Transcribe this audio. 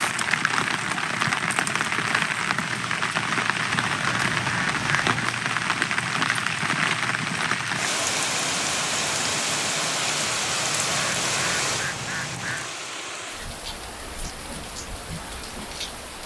(no speech)